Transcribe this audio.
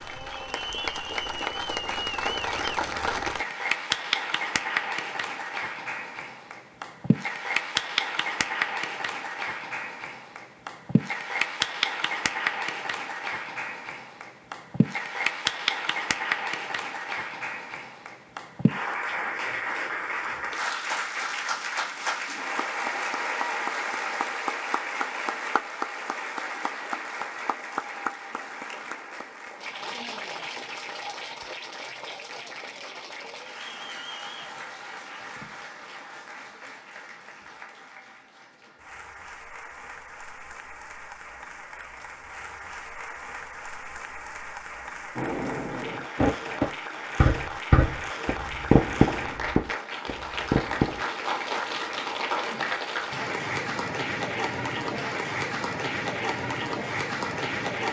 (no speech)